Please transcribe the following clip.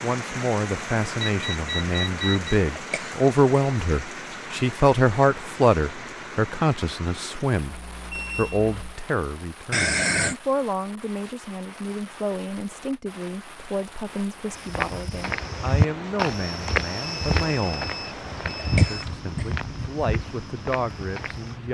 Once more the fascination of the man grew big, overwhelmed her. She felt her heart flutter, her consciousness swim. Her old terror returned. Before long, the Major's hand was moving slowly and instinctively towards Puffin's whiskey bottle again. I am no man's man, but my own. He answered simply, life with the dog ribs and